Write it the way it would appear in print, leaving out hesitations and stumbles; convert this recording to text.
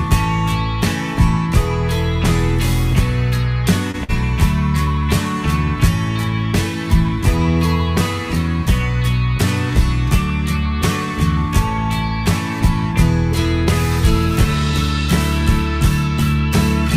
(no speech)